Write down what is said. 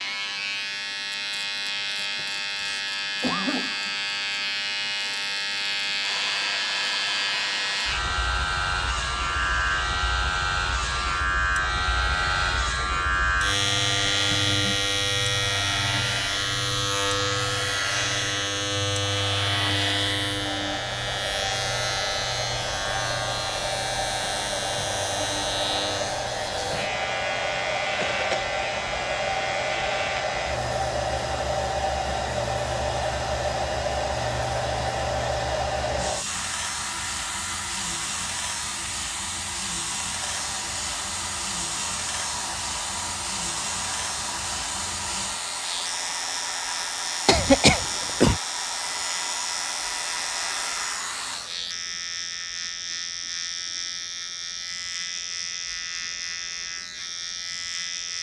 (no speech)